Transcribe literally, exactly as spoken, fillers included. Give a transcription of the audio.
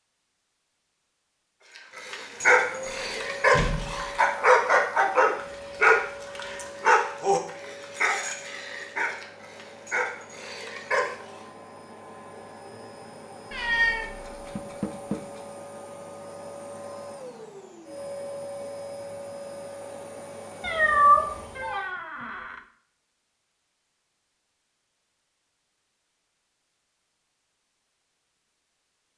(no speech)